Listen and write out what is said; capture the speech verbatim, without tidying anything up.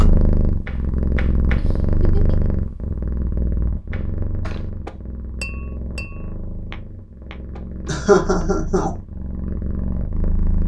(no speech)